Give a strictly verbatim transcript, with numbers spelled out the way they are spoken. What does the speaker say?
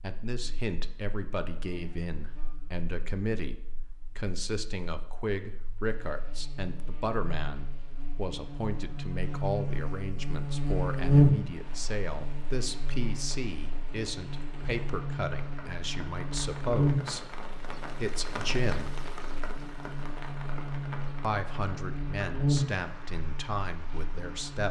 At this hint, everybody gave in, and a committee consisting of Quigg, Rickards, and the Butterman was appointed to make all the arrangements for an immediate sale. This P C isn't paper cutting, as you might suppose. It's gin. five hundred men stamped in time with their steps.